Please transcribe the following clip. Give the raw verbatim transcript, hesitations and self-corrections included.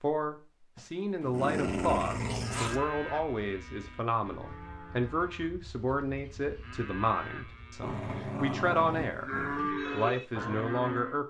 For, seen in the light of thought, the world always is phenomenal, and virtue subordinates it to the mind. So, we tread on air. Life is no longer